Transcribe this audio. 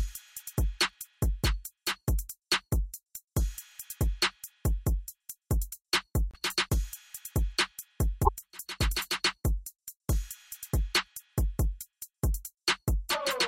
(no speech)